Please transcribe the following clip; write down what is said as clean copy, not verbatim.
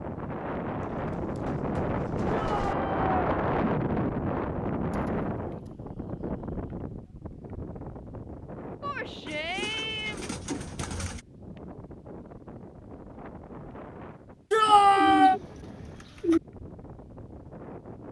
For shame!